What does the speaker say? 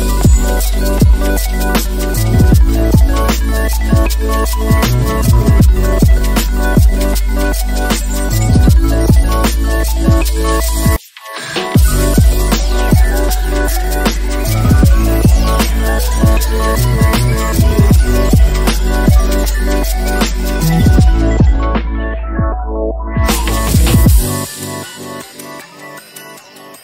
(no speech)